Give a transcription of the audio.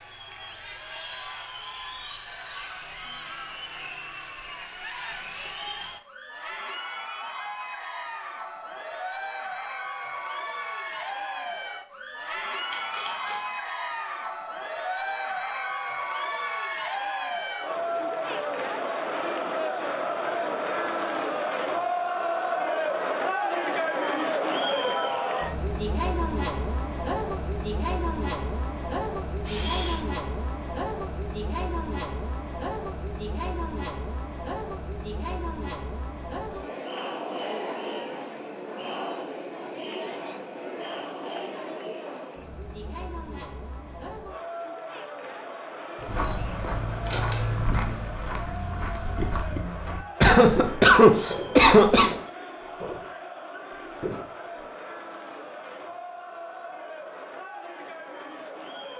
(no speech)